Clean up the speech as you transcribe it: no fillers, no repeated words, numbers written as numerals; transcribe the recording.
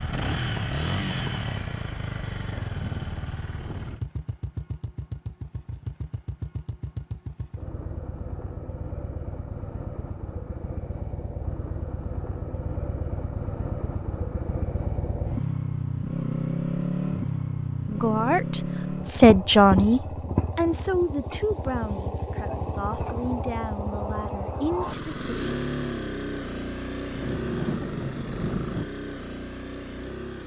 "Gort," said Johnny, and so the two brownies crept softly down the ladder into the kitchen.